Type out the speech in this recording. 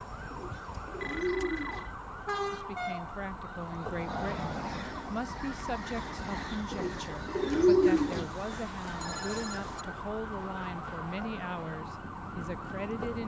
which became practical in Great Britain, must be subject of conjecture, but that there was a hound good enough to hold the line for many hours is accredited in